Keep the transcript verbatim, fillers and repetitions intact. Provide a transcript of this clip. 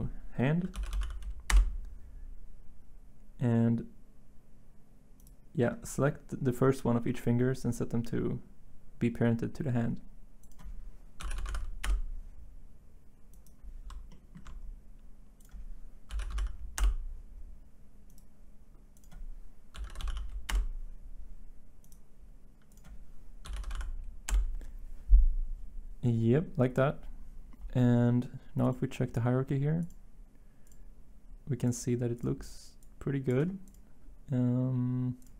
hand. And yeah, select the first one of each fingers and set them to be parented to the hand. Yep, like that. And now if we check the hierarchy here, we can see that it looks pretty good. Um,